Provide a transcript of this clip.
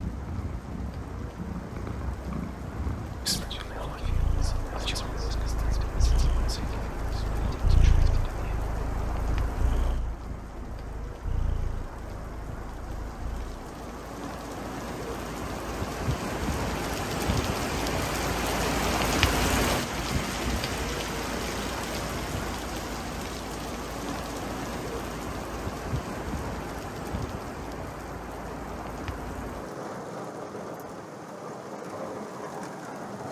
(no speech)